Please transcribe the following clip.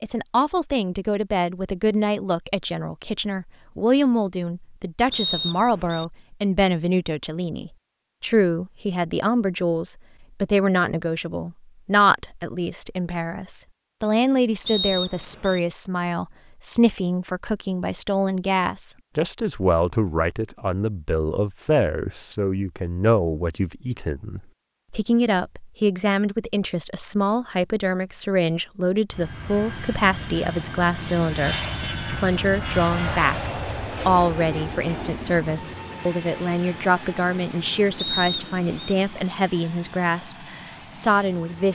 It's an awful thing to go to bed with a goodnight look at General Kitchener, William Muldoon, the Duchess of Marlborough, and Benvenuto Cellini. True, he had the Omber jewels, but they were not negotiable. Not, at least, in Paris. The landlady stood there with a spurious smile, sniffing for cooking by stolen gas. Just as well to write it on the bill of fare, so you can know what you've eaten. Picking it up, he examined with interest a small hypodermic syringe loaded to the full capacity of its glass cylinder, plunger drawn back, all ready for instant service. Hold of it, Lanyard dropped the garment in sheer surprise to find it damp and heavy in his grasp, sodden with viscous